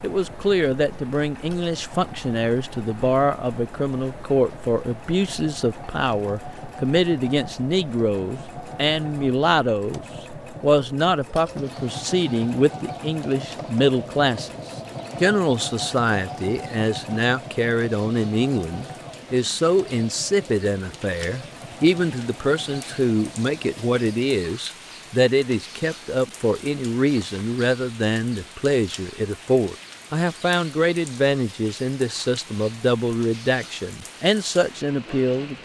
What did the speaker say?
It was clear that to bring English functionaries to the bar of a criminal court for abuses of power committed against Negroes and mulattoes was not a popular proceeding with the English middle classes. General society, as now carried on in England, is so insipid an affair, even to the persons who make it what it is, that it is kept up for any reason rather than the pleasure it affords. I have found great advantages in this system of double redaction, and such an appeal